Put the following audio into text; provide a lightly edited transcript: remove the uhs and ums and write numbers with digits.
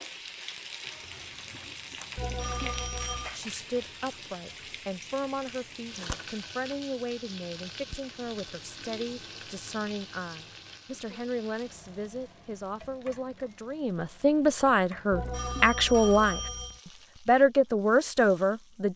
She stood upright and firm on her feet now, confronting the waiting maid and fixing her with her steady, discerning eye. Mr. Henry Lennox's visit, his offer, was like a dream, a thing beside her actual life. Better get the worst over, the